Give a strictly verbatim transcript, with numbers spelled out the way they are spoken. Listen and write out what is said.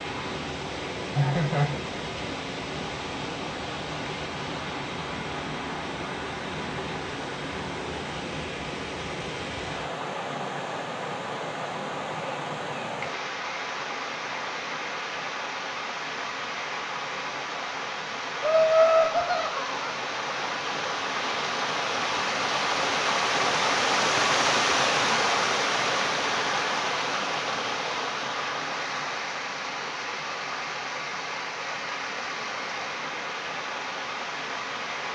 (no speech)